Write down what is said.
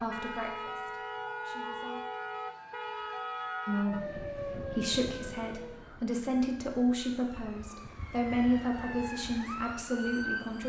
After breakfast, she resolved. No. He shook his head and assented to all she proposed, though many of her propositions absolutely contradicted